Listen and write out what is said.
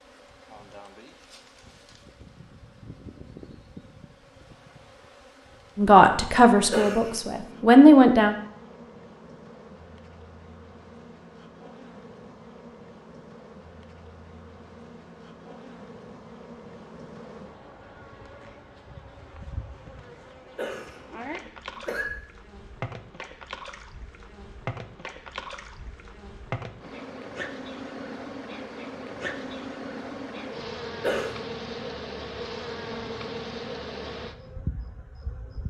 Calm down, B. Got to cover school books with. When they went down...